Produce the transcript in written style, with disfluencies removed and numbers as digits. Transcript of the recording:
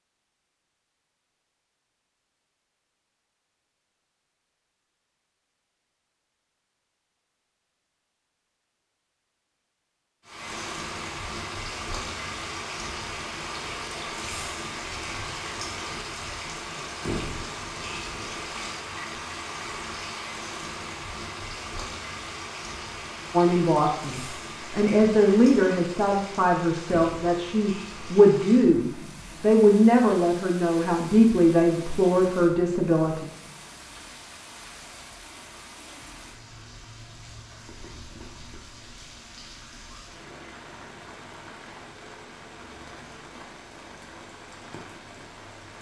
One in Boston. And as their leader has satisfied herself that she would do, they would never let her know how deeply they deplored her disability.